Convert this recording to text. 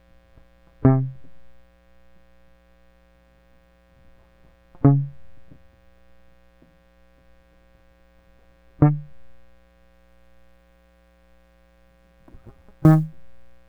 (no speech)